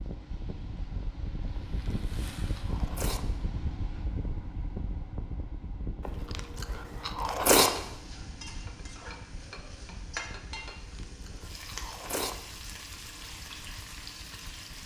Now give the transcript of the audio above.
(no speech)